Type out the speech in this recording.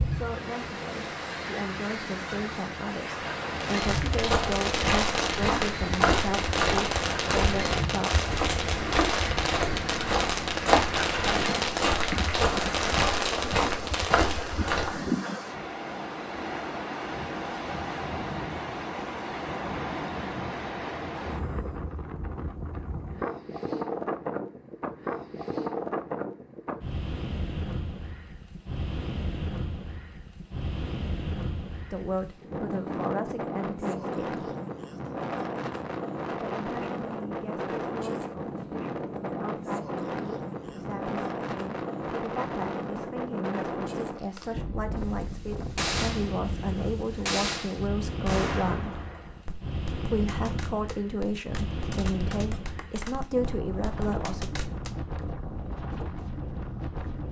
So necessary to enjoy success from others and consider growth as greater than oneself with random results. The world put a thoracic empty. The internationally guest competition in the archive of Samuel Payne to the fact that his painting was produced at such lightning-like speed that he was unable to watch the wheels go round. We have called intuition, they maintain, is not due to irregular observation.